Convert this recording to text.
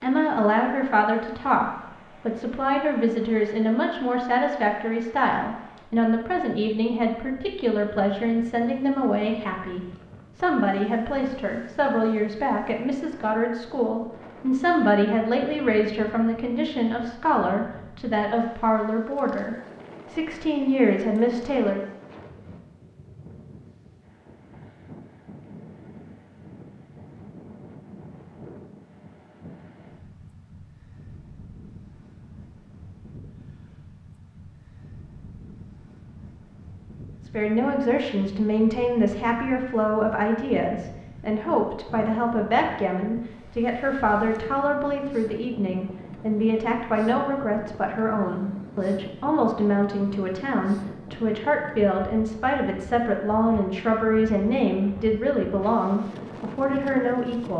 Emma allowed her father to talk, but supplied her visitors in a much more satisfactory style, and on the present evening had particular pleasure in sending them away happy. Somebody had placed her, several years back, at Mrs. Goddard's school, and somebody had lately raised her from the condition of scholar to that of parlor boarder. 16 years had Miss Taylor spared no exertions to maintain this happier flow of ideas, and hoped, by the help of backgammon, to get her father tolerably through the evening, and be attacked by no regrets but her own. Village, almost amounting to a town, to which Hartfield, in spite of its separate lawn and shrubberies and name, did really belong, afforded her no equal.